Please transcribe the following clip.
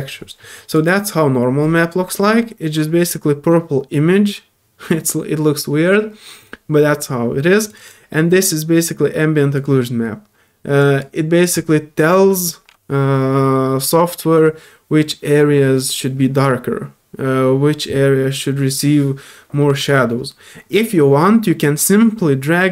textures. So that's how normal map looks like. It's just basically purple image. It looks weird, but that's how it is. And this is basically ambient occlusion map. It basically tells software which areas should be darker, which areas should receive more shadows. If you want, you can simply drag